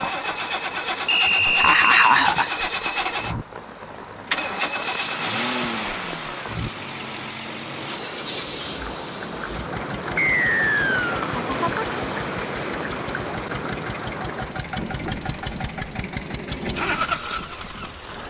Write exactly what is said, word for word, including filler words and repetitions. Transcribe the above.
(no speech)